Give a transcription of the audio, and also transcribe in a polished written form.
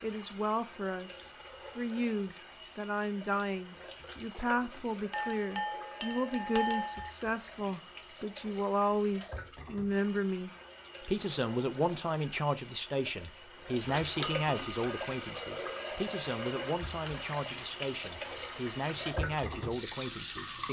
It is well for us, for you, that I am dying. Your path will be clear. You will be good and successful, but you will always remember me. Peterson was at one time in charge of this station. He is now seeking out his old acquaintances. Peterson was at one time in charge of the station. He is now seeking out his old acquaintances.